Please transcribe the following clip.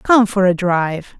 Come for a drive.